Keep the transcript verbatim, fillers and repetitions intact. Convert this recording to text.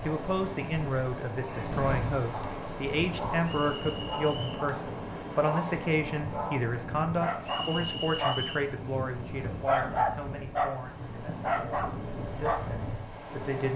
To oppose the inroad of this destroying host, the aged emperor took the field in person, but on this occasion, either his conduct or his fortune betrayed the glory which he had acquired with so many foreign and domestic wars. Distance, but they did